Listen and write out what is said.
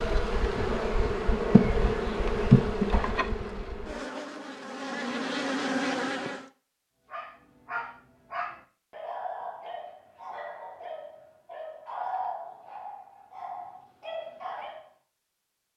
(no speech)